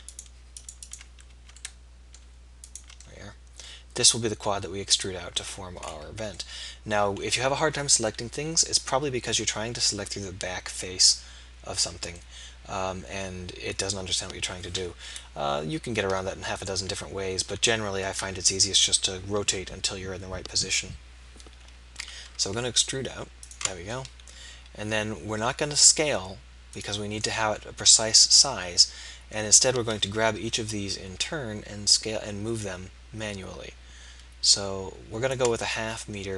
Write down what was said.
right here. This will be the quad that we extrude out to form our vent. Now, if you have a hard time selecting things, it's probably because you're trying to select through the back face of something, and it doesn't understand what you're trying to do. You can get around that in half a dozen different ways, but generally I find it's easiest just to rotate until you're in the right position. So we're going to extrude out. There we go. And then we're not going to scale because we need to have it a precise size, and instead we're going to grab each of these in turn and scale and move them manually. So we're going to go with a 1/2 meter